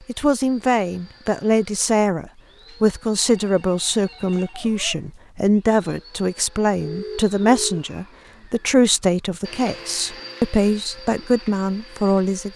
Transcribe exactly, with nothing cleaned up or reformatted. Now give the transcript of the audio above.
It was in vain that Lady Sarah, with considerable circumlocution, endeavoured to explain to the messenger the true state of the case. I praise that good man for all his